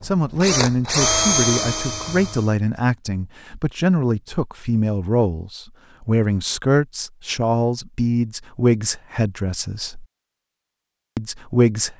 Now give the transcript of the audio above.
Somewhat later and until puberty, I took great delight in acting, but generally took female roles, wearing skirts, shawls, beads, wigs, headdresses.